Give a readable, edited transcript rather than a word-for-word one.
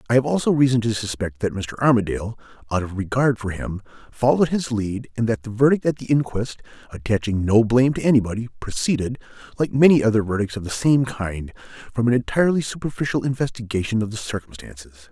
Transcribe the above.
I have also reason to suspect that Mr. Armadale, out of regard for him, followed his lead, and that the verdict at the inquest, attaching no blame to anybody, proceeded, like many other verdicts of the same kind, from an entirely superficial investigation of the circumstances.